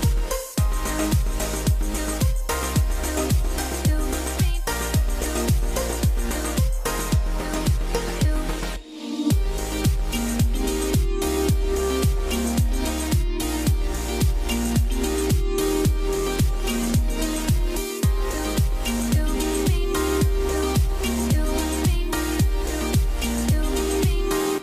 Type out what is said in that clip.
(no speech)